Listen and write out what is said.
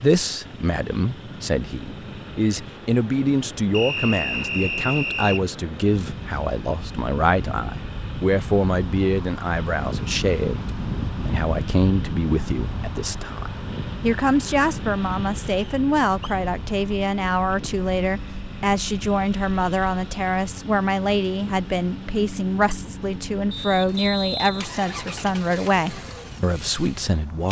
"This, madam," said he, "is, in obedience to your commands, the account I was to give how I lost my right eye, wherefore my beard and eyebrows are shaved, and how I came to be with you at this time." "Here comes Jasper, mamma, safe and well," cried Octavia an hour or two later, as she joined her mother on the terrace, where my lady had been pacing restlessly to and fro nearly ever since her son rode away. "Of sweet-scented water